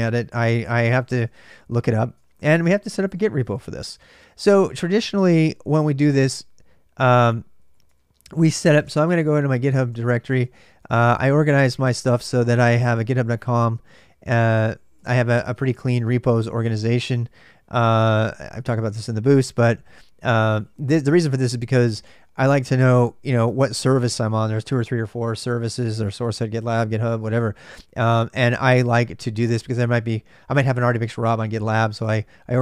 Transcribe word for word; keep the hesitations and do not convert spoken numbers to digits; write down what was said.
at it. I, I have to look it up, and we have to set up a Git repo for this. So traditionally, when we do this, um, we set up, so I'm going to go into my GitHub directory. Uh, I organize my stuff so that I have a github dot com. Uh, I have a, a pretty clean repos organization. Uh, I've talked about this in the boost, but uh, th the reason for this is because I like to know, you know, what service I'm on. There's two or three or four services, or SourceSide, GitLab, GitHub, whatever. Um, and I like to do this because I might be, I might have an RDMix Rob on GitLab, so I, I